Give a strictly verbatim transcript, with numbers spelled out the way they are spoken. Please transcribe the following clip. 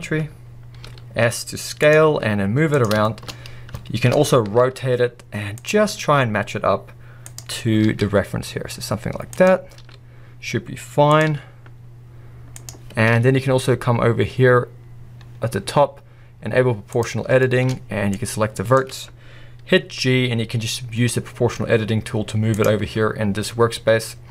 geometry, S to scale, and then move it around. You can also rotate it and just try and match it up to the reference here. So something like that should be fine. And then you can also come over here at the top, enable proportional editing, and you can select the verts, hit G, and you can just use the proportional editing tool to move it over here in this workspace.